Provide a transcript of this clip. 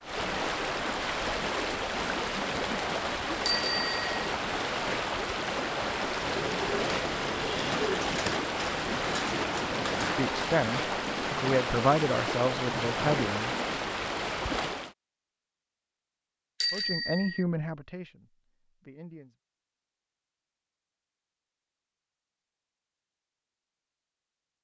To speak Spanish, we had provided ourselves with vocabulary. Approaching any human habitation, the Indians